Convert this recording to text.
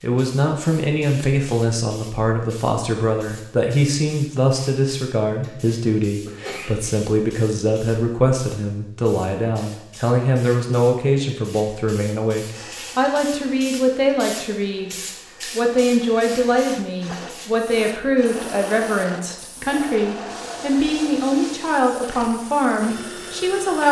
It was not from any unfaithfulness on the part of the foster brother that he seemed thus to disregard his duty, but simply because Zeb had requested him to lie down, telling him there was no occasion for both to remain awake. I like to read what they like to read. What they enjoyed delighted me. What they approved I reverenced. Country, and being the only child upon the farm, she was allowed